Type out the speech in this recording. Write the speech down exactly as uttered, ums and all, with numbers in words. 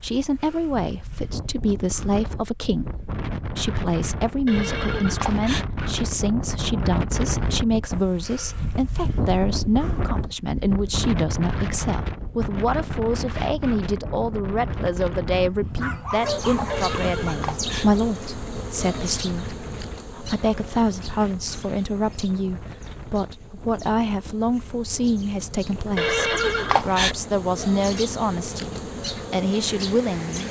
She is in every way fit to be the slave of a king. She plays every musical instrument, she sings, she dances, she makes verses; in fact there is no accomplishment in which she does not excel. With what a force of agony did all the Rattlers of the day repeat that inappropriate name! "My lord," said the steward, "I beg a thousand pardons for interrupting you, but what I have long foreseen has taken place." Perhaps there was no dishonesty, and he should willingly